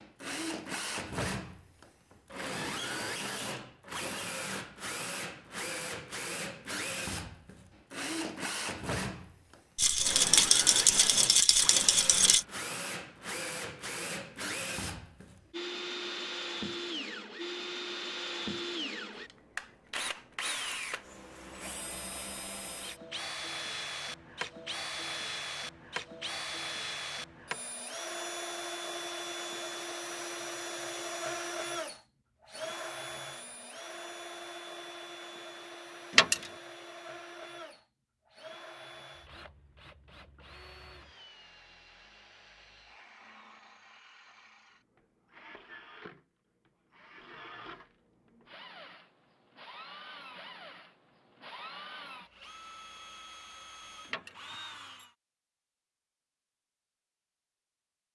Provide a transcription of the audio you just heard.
(no speech)